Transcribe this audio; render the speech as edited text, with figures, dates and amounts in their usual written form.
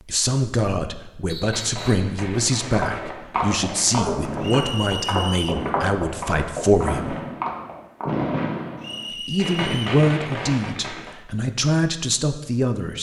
If some god were but to bring Ulysses back, you should see with what might and main I would fight for him. Either in word or deed, and I tried to stop the others,